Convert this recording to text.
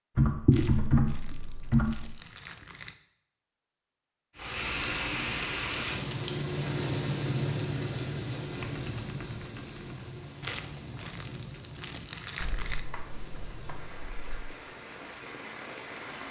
(no speech)